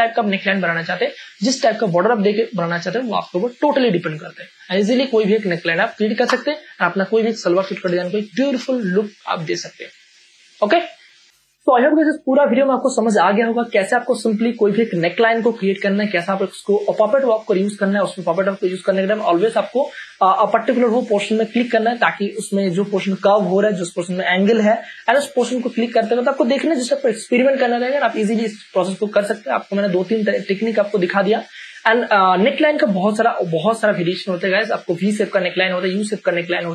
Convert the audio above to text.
Type का neckline बनाना चाहते हैं, जिस टाइप का बॉर्डर आप देके बनाना चाहते हैं वो आपके ऊपर टोटली डिपेंड करते हैं। इजीली कोई भी एक नेकलाइन आप क्रिएट कर सकते हैं और अपना कोई भी सलवार सूट का डिजाइन को ब्यूटीफुल लुक आप दे सकते हैं। ओके, तो आई होप गाइस पूरा वीडियो में आपको समझ आ गया होगा कैसे आपको सिंपली कोई भी एक नेकलाइन को क्रिएट करना है, कैसे आप उसको पॉपेट वर्क को यूज करना है। उसमें पॉपेट वर्क को यूज करने के टाइम ऑलवेज आपको पर्टिकुलर वो पोर्शन में क्लिक करना है, ताकि उसमें जो पोर्शन कर्व हो रहा है, जिस पोर्शन में एंगल है, एंड उस पोर्शन को क्लिक करते वक्त आपको देखना है, जिससे आपको एक्सपेरिमेंट करना रहेगा। आप इजीली इस प्रोसेस को कर सकते हैं। आपको मैंने 2-3 टेक्निक आपको दिखा दिया। एंड नेकलाइन का बहुत सारा वेरिएशन होता है गाइस। आपको वी शेप का नेकलाइन होता है, यू शेप का नेकलाइन होता है,